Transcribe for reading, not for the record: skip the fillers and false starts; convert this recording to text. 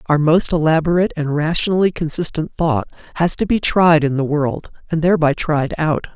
Our most elaborate and rationally consistent thought has to be tried in the world, and thereby tried out.